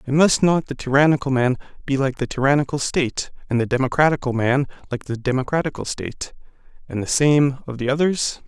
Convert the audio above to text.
And must not the tyrannical man be like the tyrannical state, and the democratical man like the democratical state, and the same of the others?